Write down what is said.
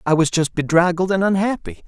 I was just bedraggled and unhappy.